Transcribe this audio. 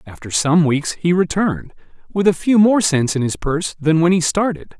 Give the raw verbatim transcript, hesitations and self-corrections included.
After some weeks, he returned, with a few more cents in his purse than when he started.